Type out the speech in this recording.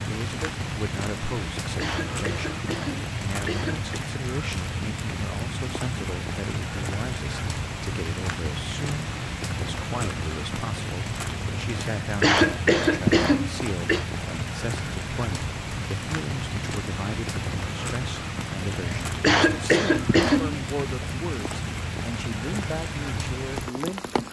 Elizabeth would not oppose such a conjecture, and in consideration of making her also sensible that it would be wisest to get it over as soon, as quietly as possible, she sat down and tried to conceal by incessant employment the feelings which were divided between distress and aversion. Firm word of words, and she leaned back in her chair, limp and